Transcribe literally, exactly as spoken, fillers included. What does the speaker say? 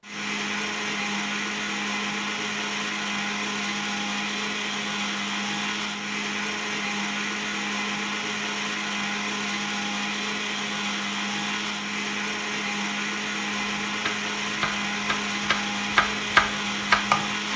(no speech)